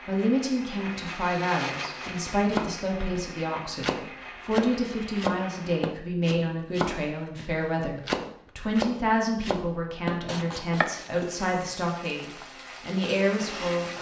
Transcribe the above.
By limiting count to 5 hours, in spite of the slow pace of the oxen, 40 to 50 miles a day could be made on a good trail in fair weather. 20,000 people were camped under tents outside the stockade, and the air was full of